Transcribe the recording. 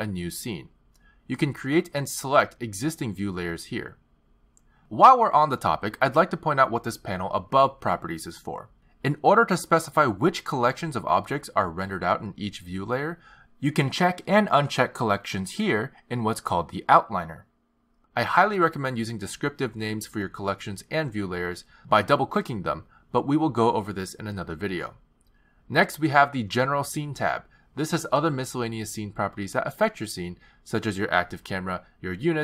a new scene. You can create and select existing view layers here. While we're on the topic, I'd like to point out what this panel above Properties is for. In order to specify which collections of objects are rendered out in each view layer, you can check and uncheck collections here in what's called the outliner. I highly recommend using descriptive names for your collections and view layers by double-clicking them, but we will go over this in another video. Next, we have the General Scene tab. This has other miscellaneous scene properties that affect your scene, such as your active camera, your unit,